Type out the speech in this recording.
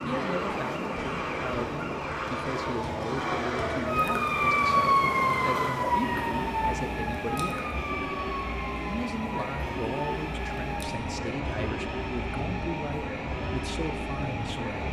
Because he was always ready to react against a subject that didn't equally as if anybody else. The reason why all those tramps and steady Irishmen who have gone through life with so fine, so